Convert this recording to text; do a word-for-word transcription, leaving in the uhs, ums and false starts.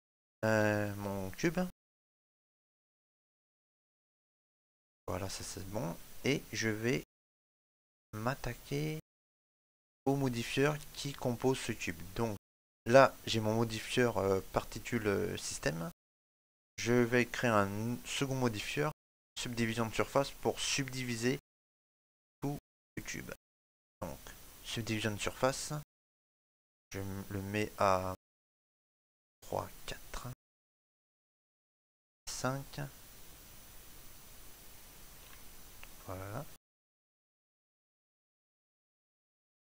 euh, mon cube. Voilà, ça c'est bon. Et je vais m'attaquer au modifieur qui compose ce cube. Donc là, j'ai mon modifieur euh, particule système. Je vais créer un second modifieur, subdivision de surface, pour subdiviser tout le cube. Donc, subdivision de surface, je le mets à trois, quatre, cinq. Voilà.